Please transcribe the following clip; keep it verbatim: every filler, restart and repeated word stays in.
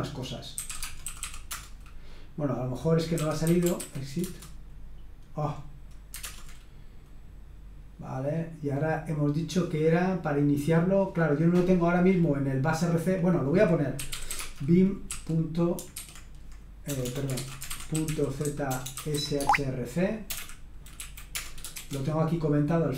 las cosas. Bueno, a lo mejor es que no ha salido. Exit. Oh. Vale, y ahora hemos dicho que era para iniciarlo. Claro, yo no lo tengo ahora mismo en el basrc. Bueno, lo voy a poner. Bim. Eh, perdón. Punto zshrc. Lo tengo aquí comentado al